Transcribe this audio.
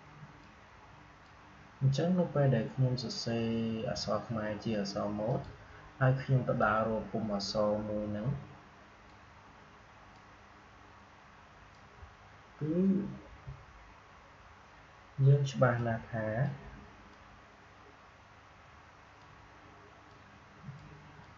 ចឹងនៅពេលដែលខ្ញុំសរសេរអក្សរខ្មែរជាអក្សរម៉ូដហើយខ្ញុំទៅដើររកពុម្ពអក្សរមួយហ្នឹងគឺយើងច្បាស់ណាស់ថា